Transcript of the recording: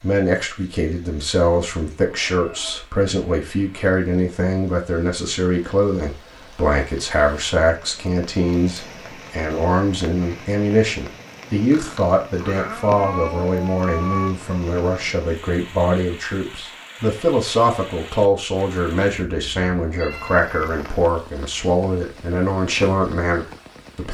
Men extricated themselves from thick shirts. Presently few carried anything but their necessary clothing, blankets, haversacks, canteens, and arms and ammunition. The youth thought the damp fog of early morning moved from the rush of a great body of troops. The philosophical tall soldier measured a sandwich of cracker and pork and swallowed it in a nonchalant manner.